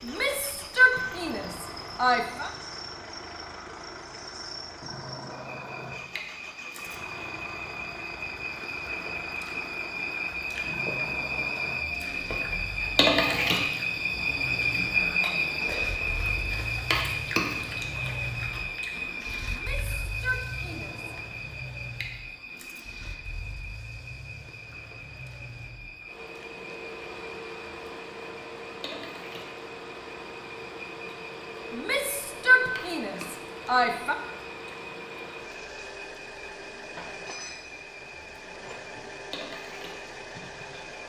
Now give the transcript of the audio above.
Mr. Penis,